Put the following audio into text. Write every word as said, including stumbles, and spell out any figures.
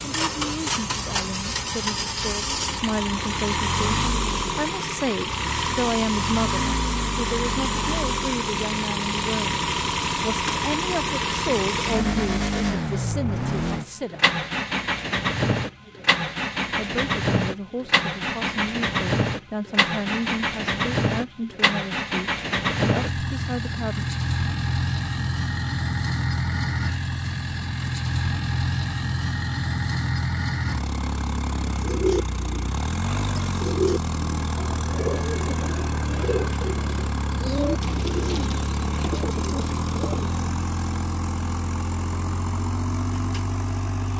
Good news, missus Allen, said missus Forbes, smiling complacently. I must say, though I am his mother, that there is not a more agreeable young man in the world. Was any of it sold or used in the vicinity of Sidham? I boated him with a horse-fitted passing vehicle down some Parnesian passages, out into another street, and up beside the pavement.